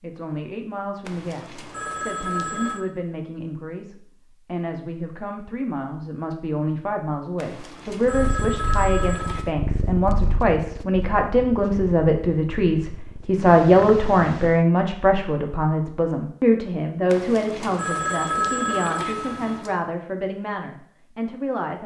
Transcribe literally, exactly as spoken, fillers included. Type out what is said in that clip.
It's only eight miles from the gap, said Pennington, who had been making inquiries. And as we have come three miles, it must be only five miles away. The river swished high against its banks, and once or twice, when he caught dim glimpses of it through the trees, he saw a yellow torrent bearing much brushwood upon its bosom. It drew to him those who had intelligence enough to see beyond his sometimes rather forbidding manner, and to realize